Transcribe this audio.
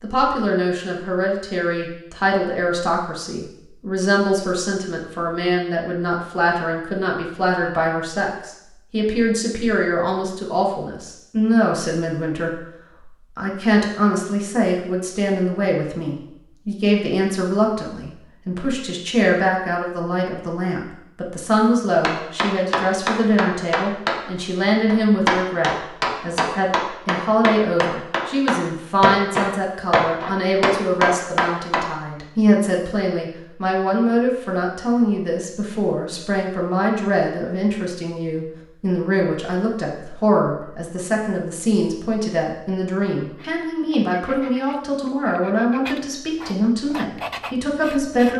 The popular notion of hereditary titled aristocracy resembles her sentiment for a man that would not flatter and could not be flattered by her sex. He appeared superior almost to awfulness. "No," said Midwinter. "I can't honestly say it would stand in the way with me." He gave the answer reluctantly, and pushed his chair back out of the light of the lamp. But the sun was low, she had to dress for the dinner table, and she landed him with regret, as at a holiday over. She was in fine sunset color, unable to arrest the mounting tide. He had said plainly, "My one motive for not telling you this before sprang from my dread of interesting you in the room which I looked at with horror as the second of the scenes pointed at in the dream. What can he mean by putting me off till tomorrow when I wanted to speak to him tonight?" He took up his bedroom